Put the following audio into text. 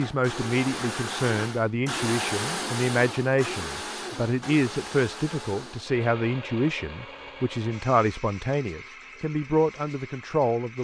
is most immediately concerned are the intuition and the imagination, but it is at first difficult to see how the intuition, which is entirely spontaneous, can be brought under the control of the